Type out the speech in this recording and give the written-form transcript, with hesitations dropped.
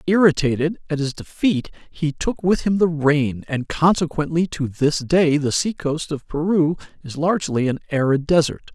Irritated at his defeat, he took with him the rain, and consequently to this day the seacoast of Peru is largely an arid desert.